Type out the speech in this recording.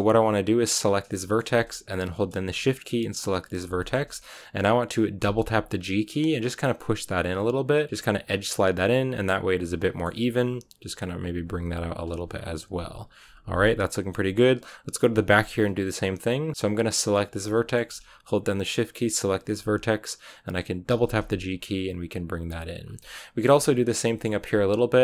What I want to do is select this vertex and then hold down the shift key and select this vertex. And I want to double tap the G key and just kind of push that in a little bit, just kind of edge slide that in, and that way it is a bit more even. Just kind of maybe bring that out a little bit as well. All right, that's looking pretty good. Let's go to the back here and do the same thing. So I'm going to select this vertex, hold down the shift key, select this vertex, and I can double tap the G key and we can bring that in. We could also do the same thing up here a little bit.